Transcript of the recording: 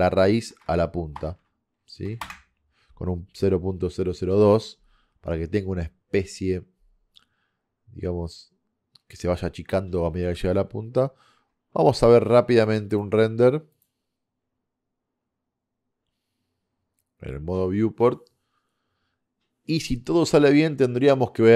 la raíz a la punta, ¿sí? Con un 0.002 para que tenga una especie, digamos, que se vaya achicando a medida que llega a la punta. Vamos a ver rápidamente un render en el modo viewport. Y si todo sale bien, tendríamos que ver